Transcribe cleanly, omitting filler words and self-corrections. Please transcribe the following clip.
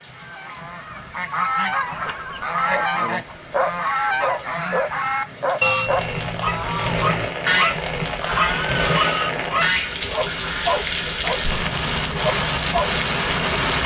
(no speech)